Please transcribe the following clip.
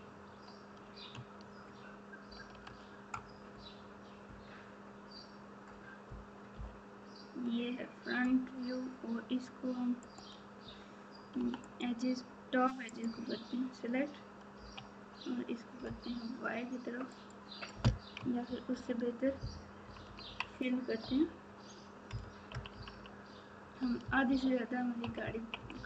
ये है front view और इसको हम एजेस, टॉप एजेस को करते हैं सिलेक्ट और इसको करते हैं वाई की तरफ, या फिर उससे बेहतर फिल करते हैं हम आधे से ज़्यादा हमारी गाड़ी